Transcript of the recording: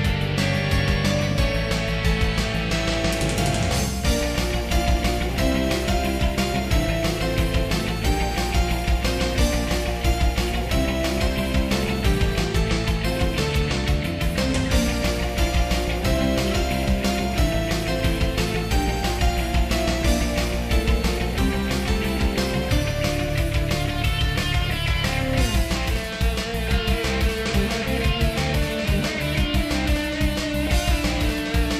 (no speech)